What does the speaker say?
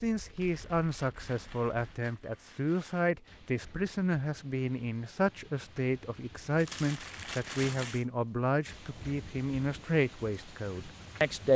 Since his unsuccessful attempt at suicide, this prisoner has been in such a state of excitement that we have been obliged to keep him in a strait-waistcoat.